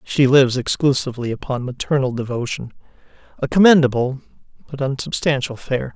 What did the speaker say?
She lives exclusively upon maternal devotion, a commendable but unsubstantial fare.